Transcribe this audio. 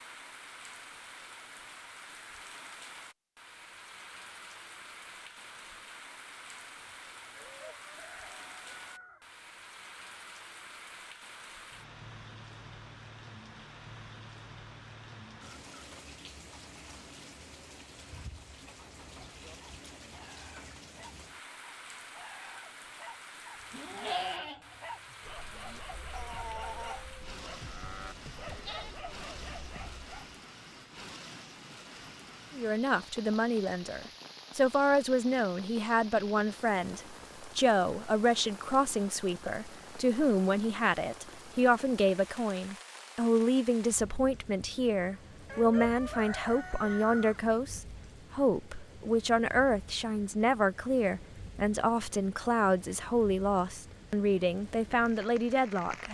Enough to the moneylender. So far as was known, he had but one friend, Joe, a wretched crossing sweeper, to whom, when he had it, he often gave a coin. Oh, leaving disappointment here, will man find hope on yonder coast? Hope, which on earth shines never clear, and oft in clouds is wholly lost. On reading, they found that Lady Dedlock